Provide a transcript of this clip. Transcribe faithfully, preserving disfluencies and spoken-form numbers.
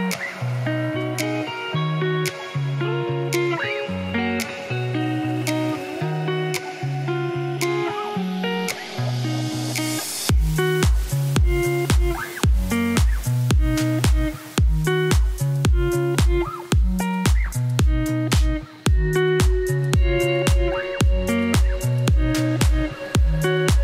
(no speech)